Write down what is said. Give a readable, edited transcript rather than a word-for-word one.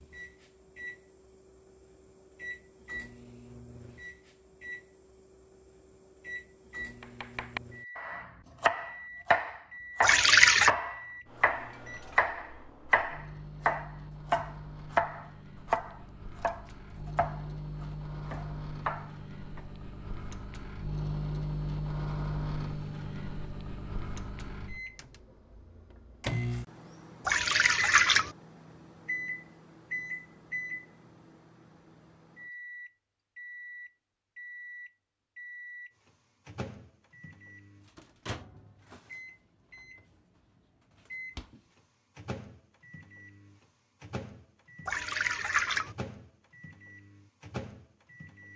(no speech)